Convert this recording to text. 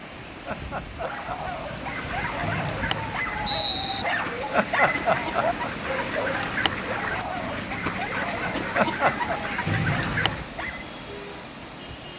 (no speech)